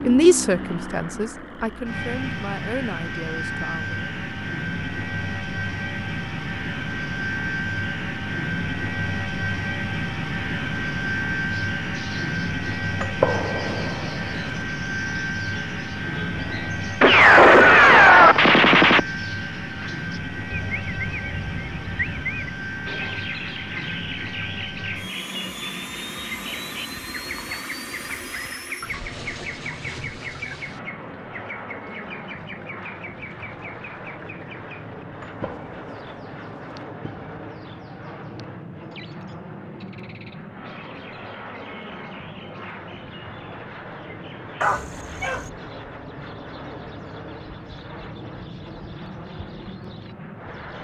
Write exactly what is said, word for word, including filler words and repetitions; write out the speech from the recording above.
In these circumstances, I confirmed my own idea as to Alwyn.